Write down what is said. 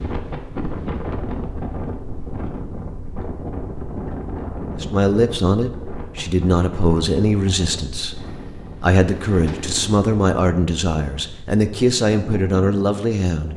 My lips on it, she did not oppose any resistance. I had the courage to smother my ardent desires, and the kiss I imprinted on her lovely hand